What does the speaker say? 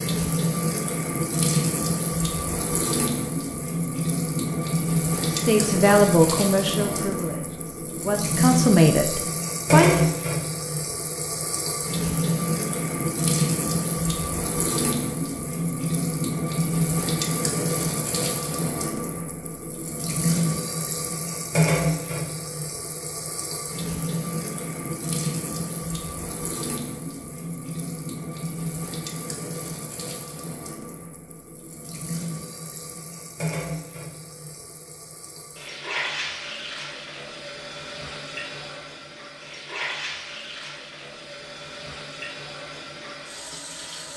States available commercial privilege was consummated. Fine.